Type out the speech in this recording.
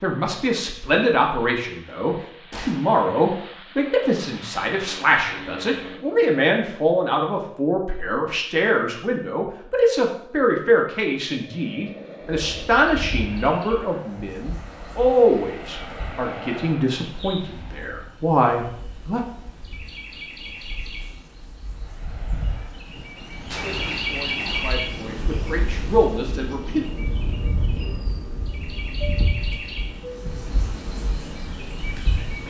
There must be a splendid operation, though. Tomorrow. Magnificent sight if Slasher does it. Only a man fallen out of a 4-pair-of-stairs window, but it's a very fair case indeed. An astonishing number of men always are getting disappointed there. Why? What? With great shrillness and rapidity.